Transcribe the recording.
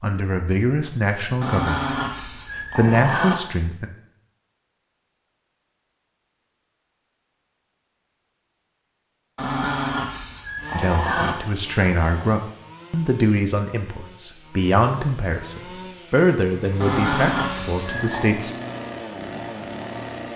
under a vigorous national government, the natural strength and jealousy to restrain our growth, the duties on imports, beyond comparison, further than would be practicable to the states